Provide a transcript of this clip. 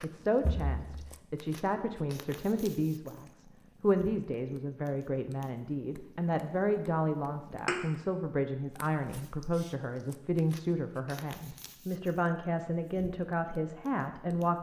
It so chanced that she sat between Sir Timothy Beeswax, who in these days was a very great man indeed, and that very Dolly Longstaff, whom Silverbridge in his irony had proposed to her as a fitting suitor for her hand. Mr. Boncassen again took off his hat and walked